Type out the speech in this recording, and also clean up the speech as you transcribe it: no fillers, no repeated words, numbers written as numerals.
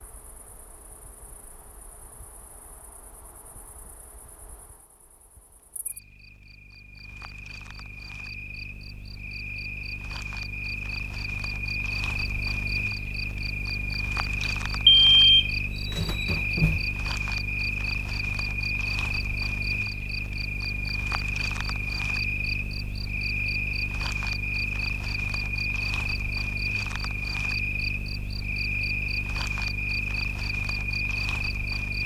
(no speech)